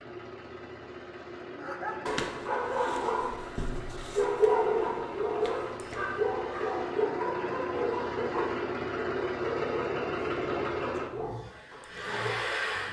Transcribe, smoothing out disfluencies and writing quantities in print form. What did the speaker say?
(no speech)